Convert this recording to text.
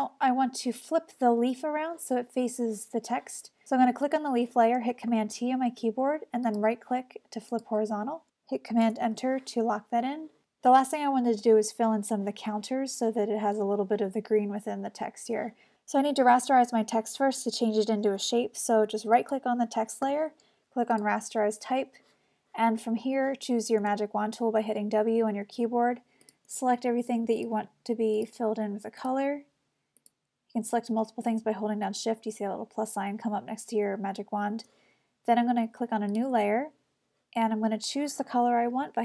I want to flip the leaf around so it faces the text. So I'm going to click on the leaf layer, hit Command T on my keyboard, and then right click to flip horizontal. Hit Command Enter to lock that in. The last thing I wanted to do is fill in some of the counters so that it has a little bit of the green within the text here. So I need to rasterize my text first to change it into a shape. So just right click on the text layer, click on Rasterize Type, and from here choose your magic wand tool by hitting W on your keyboard. Select everything that you want to be filled in with a color. You can select multiple things by holding down Shift. You see a little plus sign come up next to your magic wand. Then I'm going to click on a new layer, and I'm going to choose the color I want by